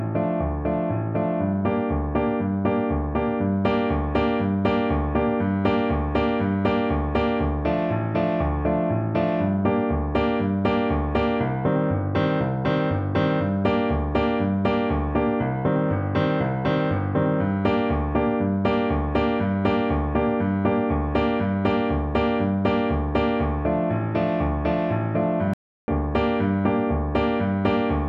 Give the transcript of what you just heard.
(no speech)